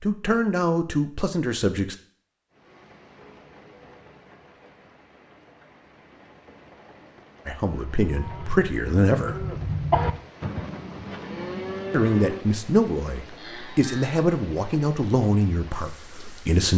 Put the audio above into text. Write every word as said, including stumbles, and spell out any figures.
To turn now to pleasanter subjects, my humble opinion, prettier than ever. Considering that Miss Milroy is in the habit of walking out alone in your park, innocent